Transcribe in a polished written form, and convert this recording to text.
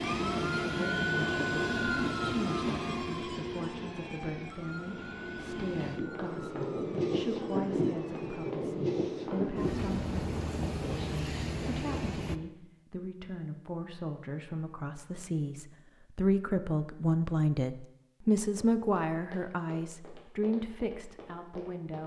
The fortunes of the Burton family stare, gossip, shook wise heads of prophecy, and passed on sensation, which happened to be the return of 4 soldiers from across the seas, 3 crippled, 1 blinded. Mrs. McGuire, her eyes dreamed fixed out the window.